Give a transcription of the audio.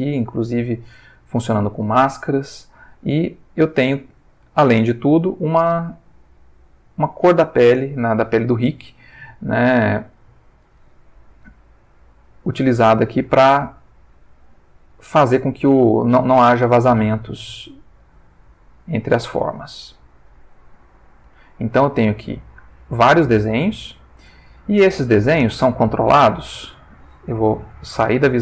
inclusive funcionando com máscaras, e eu tenho, além de tudo, uma cor da pele, da pele do Rick, né, utilizada aqui para fazer com que não haja vazamentos entre as formas. Então eu tenho aqui vários desenhos, e esses desenhos são controlados. Eu vou sair da visão